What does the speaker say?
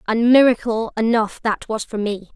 and miracle enough that was for me.